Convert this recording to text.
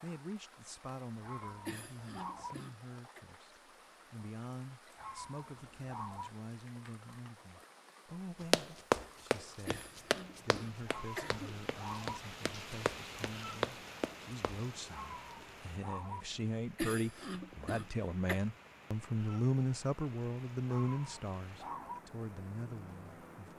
They had reached the spot on the river where he had seen her first, and beyond, the smoke of the cabin was rising above everything. "Oh, well," she said, digging her fist into her eyes until her face was calm. "She's roadside. And if she ain't pretty, well, I'd tell a man." From the luminous upper world of the moon and stars toward the nether world of